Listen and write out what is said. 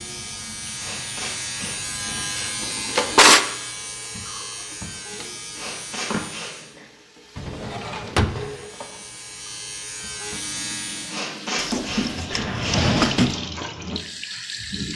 (no speech)